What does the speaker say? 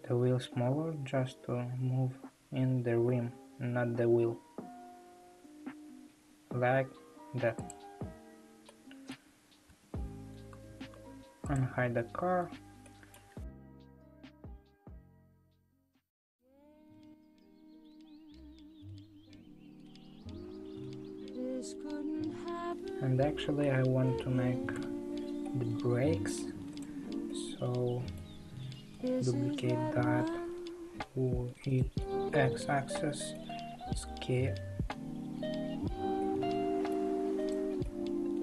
the wheel smaller just to move in the rim, not the wheel. Like that. Unhide the car. And actually I want to make the brakes, so duplicate that with x-axis, scale,